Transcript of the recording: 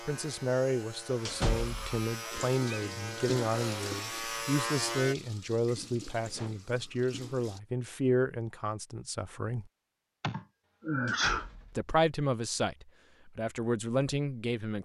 Princess Mary was still the same timid, plain maiden, getting on in years, uselessly and joylessly passing the best years of her life in fear and constant suffering. Deprived him of his sight, but afterwards relenting, gave him